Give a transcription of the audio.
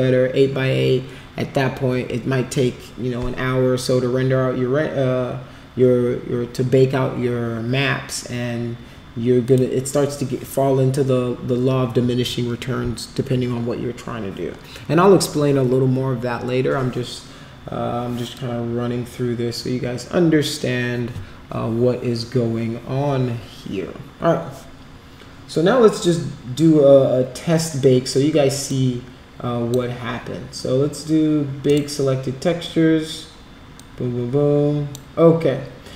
or 8x8. At that point, it might take, you know, an hour or so to render out to bake out your maps, and it starts to fall into the law of diminishing returns depending on what you're trying to do. And I'll explain a little more of that later. I'm just kind of running through this so you guys understand what is going on here. All right. So now let's just do a test bake so you guys see what happened. So let's do bake selected textures. Boom, boom, boom. Okay.